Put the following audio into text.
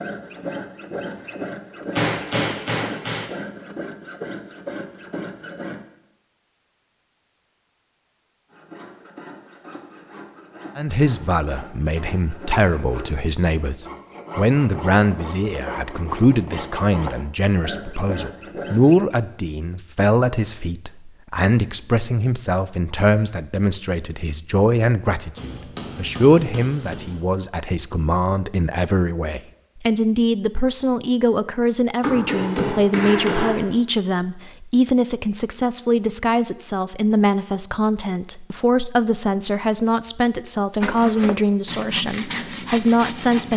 And his valor made him terrible to his neighbors. When the Grand Vizier had concluded this kind and generous proposal, Nur ad-Din fell at his feet, and expressing himself in terms that demonstrated his joy and gratitude, assured him that he was at his command in every way. And indeed, the personal ego occurs in every dream to play the major part in each of them, even if it can successfully disguise itself in the manifest content. The force of the censor has not spent itself in causing the dream distortion, has not since been